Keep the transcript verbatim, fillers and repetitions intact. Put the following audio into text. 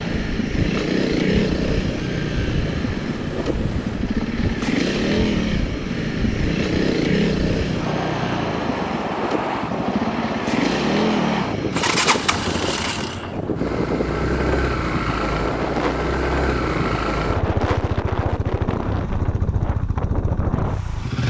(no speech)